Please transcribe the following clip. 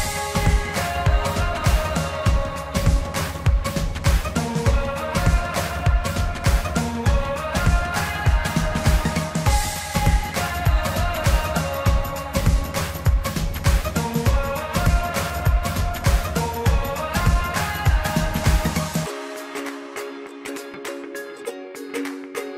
(no speech)